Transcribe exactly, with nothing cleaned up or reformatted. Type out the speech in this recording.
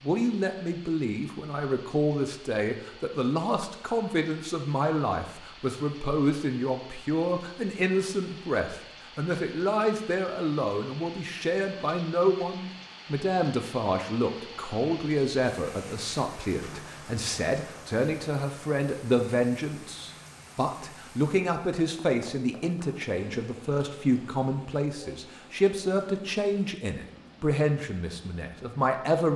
Will you let me believe, when I recall this day, that the last confidence of my life was reposed in your pure and innocent breast, and that it lies there alone and will be shared by no one? Madame Defarge looked coldly as ever at the suppliant, and said, turning to her friend, "The vengeance?" But, looking up at his face in the interchange of the first few commonplaces, she observed a change in it. Apprehension, Miss Manette, of my ever